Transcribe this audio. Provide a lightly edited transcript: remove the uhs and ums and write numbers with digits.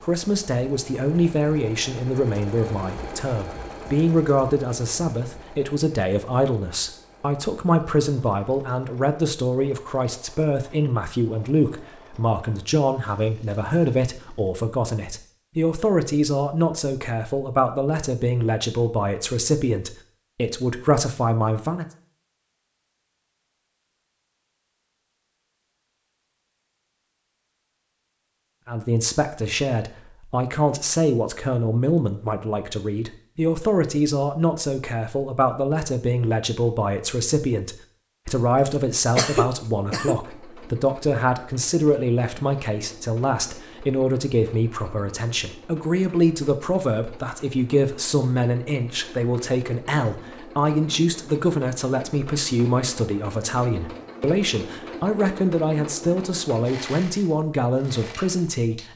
Christmas Day was the only variation in the remainder of my term. Being regarded as a Sabbath, it was a day of idleness. I took my prison Bible and read the story of Christ's birth in Matthew and Luke, Mark and John having never heard of it or forgotten it. The authorities are not so careful about the letter being legible by its recipient. It would gratify my vanity. And the inspector shared. I can't say what Colonel Milman might like to read. The authorities are not so careful about the letter being legible by its recipient. It arrived of itself about 1 o'clock. The doctor had considerately left my case till last, in order to give me proper attention. Agreeably to the proverb that if you give some men an inch, they will take an ell, I induced the governor to let me pursue my study of Italian. I reckoned that I had still to swallow 21 gallons of prison tea